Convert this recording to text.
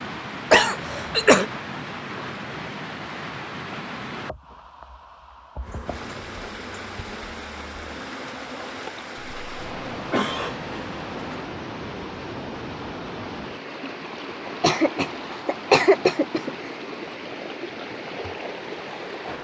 (no speech)